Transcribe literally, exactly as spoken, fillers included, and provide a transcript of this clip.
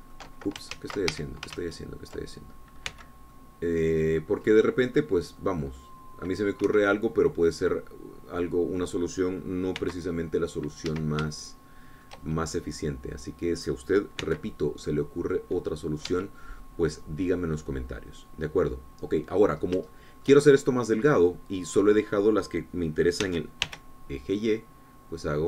Ups, ¿qué estoy haciendo? ¿Qué estoy haciendo? ¿Qué estoy haciendo? Eh, porque de repente, pues, vamos, a mí se me ocurre algo, pero puede ser algo, una solución, no precisamente la solución más, más eficiente. Así que si a usted, repito, se le ocurre otra solución, pues dígame en los comentarios. ¿De acuerdo? Ok, ahora, como quiero hacer esto más delgado y solo he dejado las que me interesan en el eje Y, pues hago